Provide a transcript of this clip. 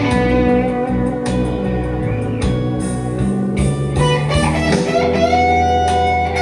(no speech)